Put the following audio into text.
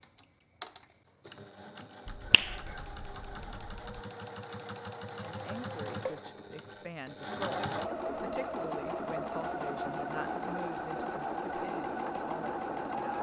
Inquiries which expand destroy, particularly when cultivation has not smoothed into insipidity all its